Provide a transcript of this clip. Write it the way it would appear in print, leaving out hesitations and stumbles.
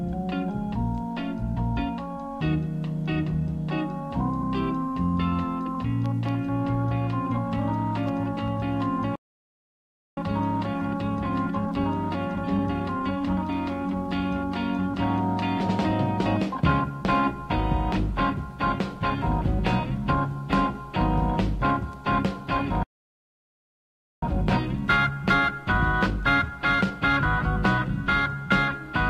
(no speech)